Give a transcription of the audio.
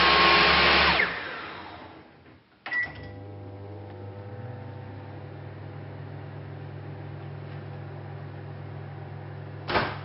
(no speech)